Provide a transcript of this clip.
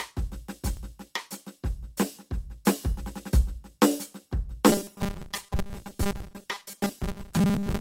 (no speech)